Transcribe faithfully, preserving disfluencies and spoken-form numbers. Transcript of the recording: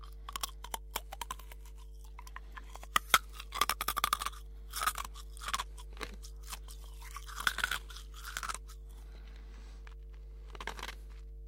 (no speech)